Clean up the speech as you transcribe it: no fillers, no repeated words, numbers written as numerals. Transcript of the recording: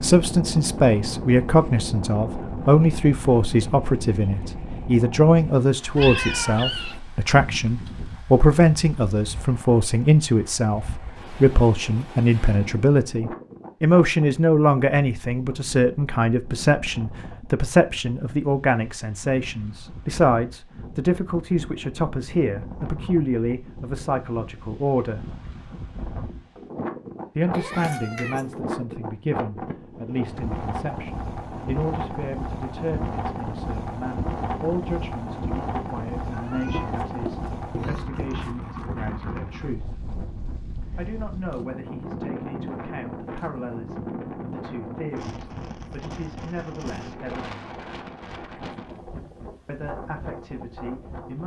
Substance in space we are cognizant of only through forces operative in it, either drawing others towards itself, attraction, or preventing others from forcing into itself, repulsion and impenetrability. Emotion is no longer anything but a certain kind of perception, the perception of the organic sensations. Besides, the difficulties which atop us here are peculiarly of a psychological order. The understanding demands that something be given, at least in conception, in order to be able to determine it in a certain manner. All judgments do not require examination, that is, investigation into the grounds of their truth. I do not know whether he has taken into account the parallelism of the two theories, but it is nevertheless evident. Whether affectivity,